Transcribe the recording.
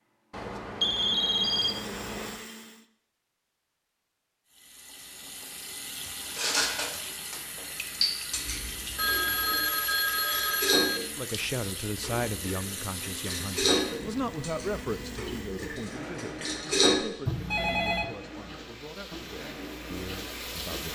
Like a shadow to the side of the unconscious young hunter. It was not without reference to Hugo's appointed visit.